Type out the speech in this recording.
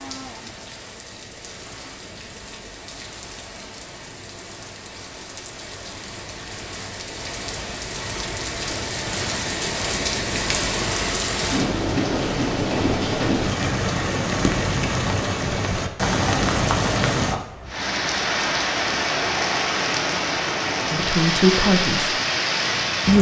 Between two parties.